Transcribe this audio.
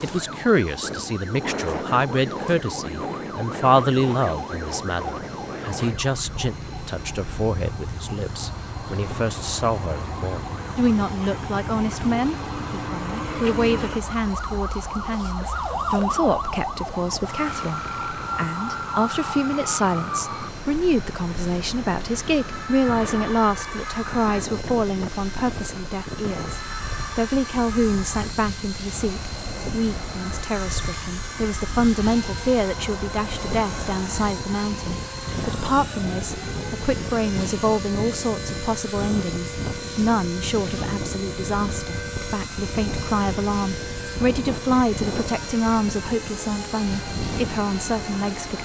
It was curious to see the mixture of high-bred courtesy and fatherly love in his manner, as he just gently touched her forehead with his lips when he first saw her in the morning. "Do we not look like honest men?" he cried, with a wave of his hand toward his companions. John Thorpe kept, of course, with Catherine, and, after a few minutes' silence, renewed the conversation about his gig. Realizing at last that her cries were falling upon purposely deaf ears, Beverly Calhoun sank back into the seat, weak and terror-stricken. There was the fundamental fear that she would be dashed to death down the side of the mountain, but apart from this, her quick brain was evolving all sorts of possible endings, none short of absolute disaster. Back with a faint cry of alarm, ready to fly to the protecting arms of hopeless Aunt Fanny, if her uncertain legs could